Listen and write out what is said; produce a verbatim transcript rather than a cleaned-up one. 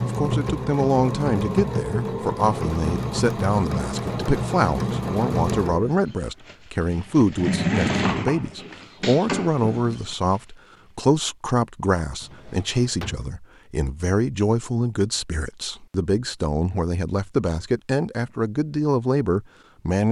Of course, it took them a long time to get there, for often they'd set down the basket to pick flowers, or watch a robin redbreast carrying food to its nest of babies, or to run over the soft, close-cropped grass and chase each other in very joyful and good spirits. The big stone where they had left the basket, and after a good deal of labor, managed